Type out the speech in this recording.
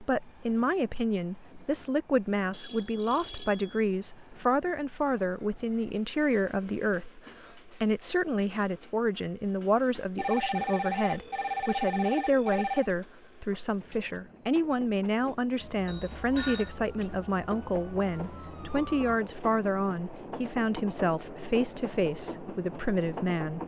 But, in my opinion, this liquid mass would be lost by degrees farther and farther within the interior of the Earth, and it certainly had its origin in the waters of the ocean overhead, which had made their way hither through some fissure. Anyone may now understand the frenzied excitement of my uncle when, 20 yards farther on, he found himself face to face with a primitive man.